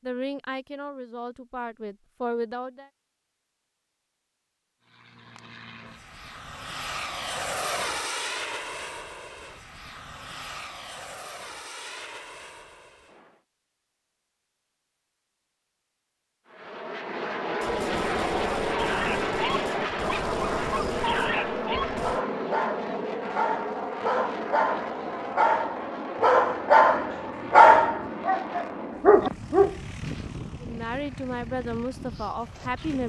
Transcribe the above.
The ring I cannot resolve to part with, for without that married to my brother Mustafa of happy memories.